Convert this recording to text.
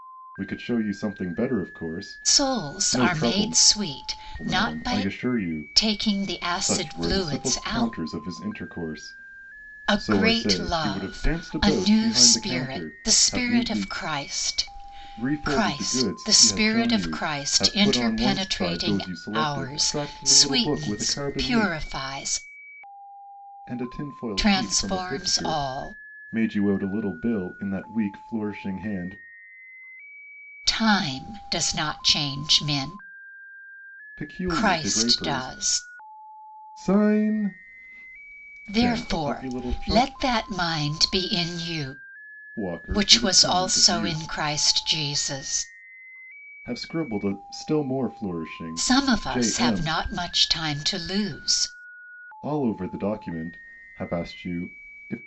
We could show you something better, of course. Souls are made sweet, not by, I assure you, taking the acid fluids out. Of his intercourse. A great love, a new spirit, the Spirit of Christ. Christ, the Spirit of Christ, interpenetrating ours, sweetens, purifies, and a tinfoil transforms all. Made you out a little bill in that weak, flourishing hand. Time does not change men. Peculiar Christ does. Sign. Therefore, let that mind be in you, which was also in Christ Jesus. Have scribbled a still more flourishing. Some of us have not much time to lose. All over the document have asked you if